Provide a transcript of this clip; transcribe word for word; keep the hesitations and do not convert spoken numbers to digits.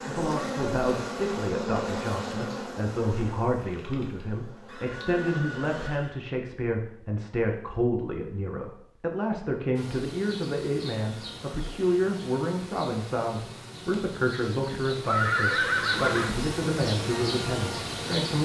The philosopher bowed stiffly at Doctor Johnson, as though he hardly approved of him, extended his left hand to Shakespeare, and stared coldly at Nero. At last there came to the ears of the ape man a peculiar, whirring, sobbing sound. Bertha Kircher looked her astonishment, but repeated the demand to his attendant.